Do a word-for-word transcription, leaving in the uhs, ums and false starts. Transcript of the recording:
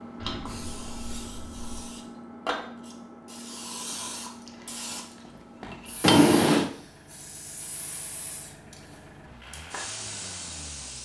(no speech)